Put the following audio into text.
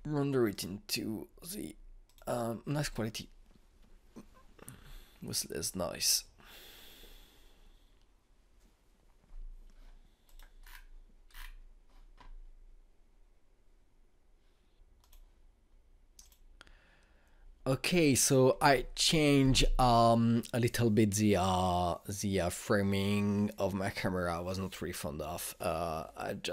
render it into the nice quality. Was less nice. Okay, so I change a little bit the framing of my camera. I wasn't really fond of. I just